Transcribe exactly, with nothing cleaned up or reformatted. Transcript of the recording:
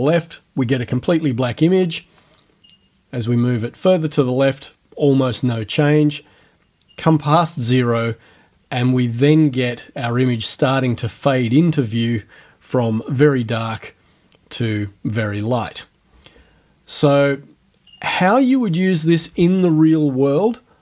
left, we get a completely black image. As we move it further to the left, almost no change. Come past zero, and we then get our image starting to fade into view from very dark to very light. So how you would use this in the real world,